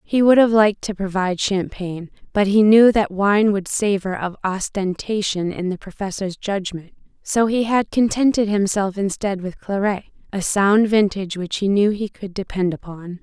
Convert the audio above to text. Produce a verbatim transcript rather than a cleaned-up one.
He would have liked to provide champagne, but he knew that wine would savor of ostentation in the professor's judgment, so he had contented himself instead with claret, a sound vintage which he knew he could depend upon.